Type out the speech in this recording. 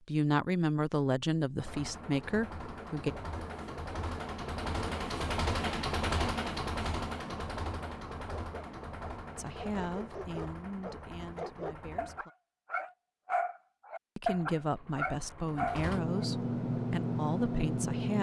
Do you not remember the legend of the feast maker who gave... I have, and my bear's club. I can give up my best bow and arrows and all the paints I have.